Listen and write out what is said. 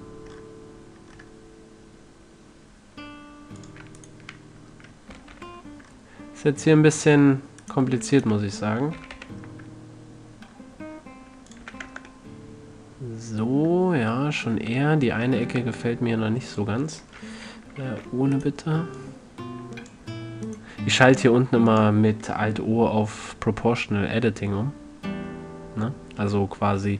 Ist jetzt hier ein bisschen kompliziert, muss ich sagen. So, ja, schon eher. Die eine Ecke gefällt mir noch nicht so ganz. Ohne bitte. Ich schalte hier unten immer mit Alt-O auf Proportional Editing um. Ne? Also quasi